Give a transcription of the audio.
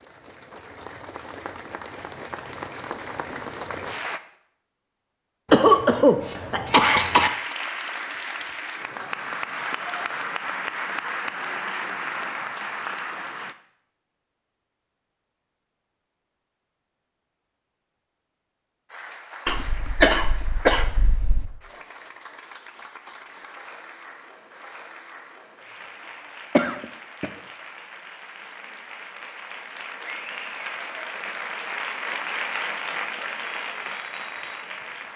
(no speech)